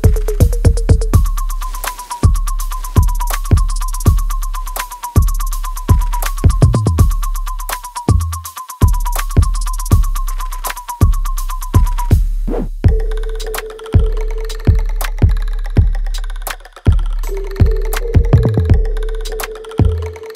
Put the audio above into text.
(no speech)